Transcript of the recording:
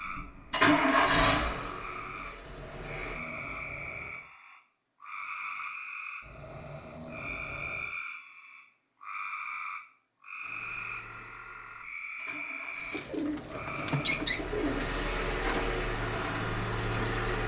(no speech)